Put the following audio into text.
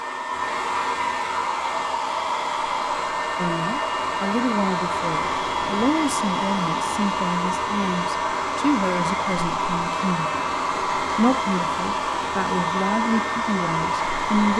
Then, a little while before, Dolores St. Bernard sent one of his arms to her as a present from the kingdom. Not beautiful, but with lively puppy ways and